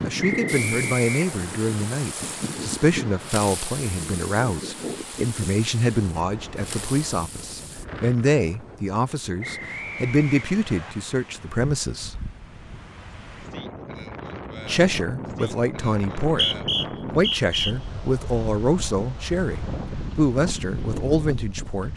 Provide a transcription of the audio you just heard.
A shriek had been heard by a neighbor during the night. Suspicion of foul play had been aroused. Information had been lodged at the police office, and they, the officers, had been deputed to search the premises. Cheshire with light tawny port, White Cheshire with Oloroso sherry, Blue Leicester with old vintage port,